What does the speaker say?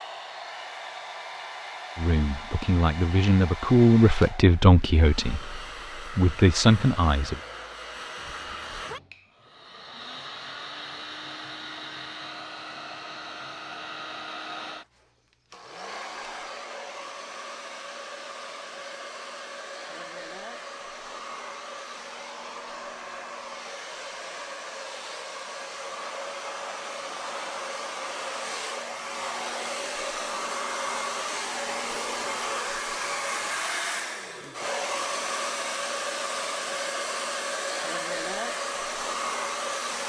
Room, looking like the vision of a cool, reflective Don Quixote, with the sunken eyes of